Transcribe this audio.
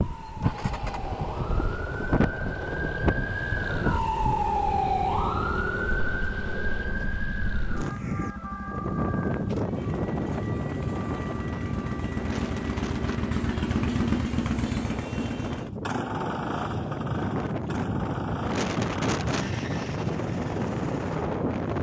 (no speech)